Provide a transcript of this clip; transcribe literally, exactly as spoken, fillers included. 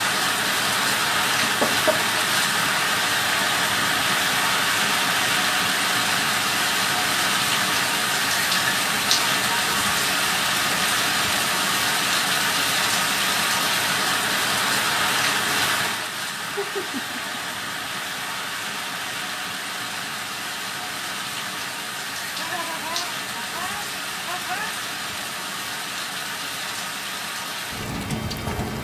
(no speech)